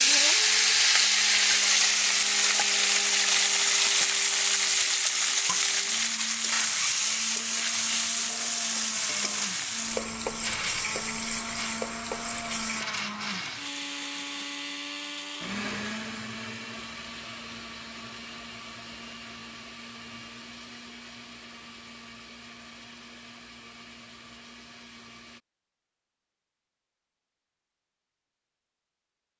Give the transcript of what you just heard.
(no speech)